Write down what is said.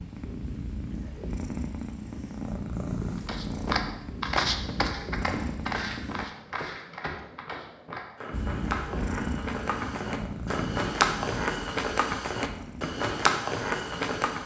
(no speech)